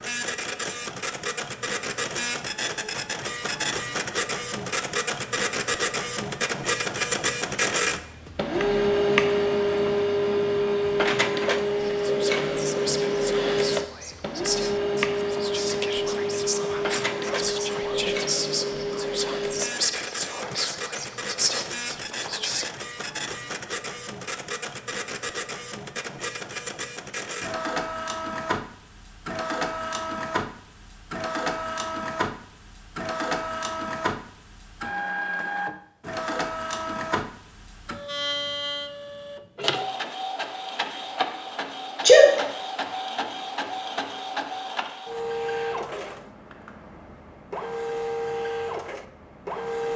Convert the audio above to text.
(no speech)